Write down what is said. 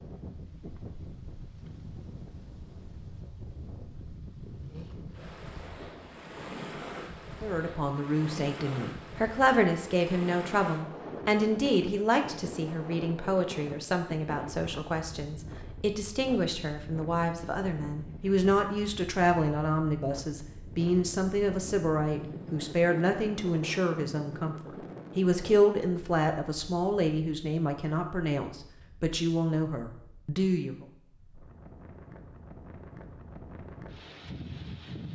Third upon the Rue St. Denis. Her cleverness gave him no trouble, and indeed he liked to see her reading poetry or something about social questions. It distinguished her from the wives of other men. He was not used to travelling on omnibuses, being something of a sybarite who spared nothing to ensure his own comfort. He was killed in the flat of a small lady whose name I cannot pronounce, but you will know her. Do you?